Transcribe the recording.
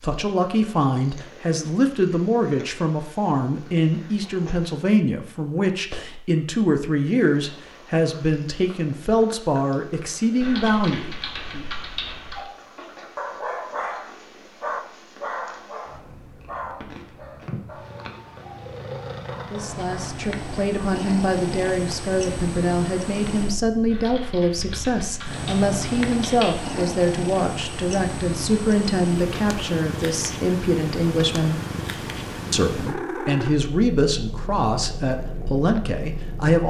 Such a lucky find has lifted the mortgage from a farm in eastern Pennsylvania, from which, in 2 or 3 years, has been taken feldspar exceeding value. This last trick played upon him by the daring Scarlet Pimpernel had made him suddenly doubtful of success, unless he himself was there to watch, direct, and superintend the capture of this impudent Englishman. Certainly. And his rebus and cross at Palenque I have